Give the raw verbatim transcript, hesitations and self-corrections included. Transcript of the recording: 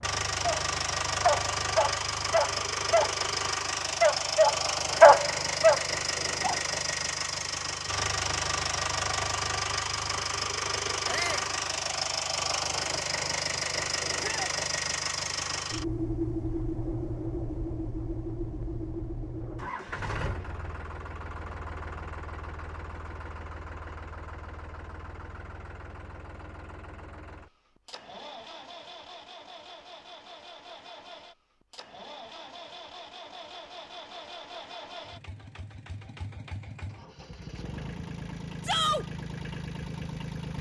(no speech)